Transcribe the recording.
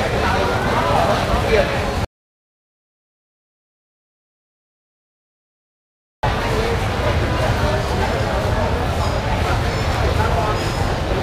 (no speech)